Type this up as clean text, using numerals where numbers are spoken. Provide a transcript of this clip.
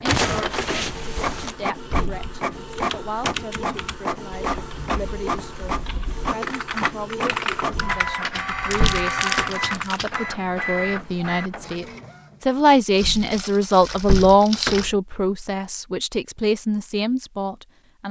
In short, it was a death threat, but while prisons would be brutalised and liberty destroyed, the present and probable future condition of the three races which inhabit the territory of the United States. Civilization is the result of a long social process which takes place in the same spot and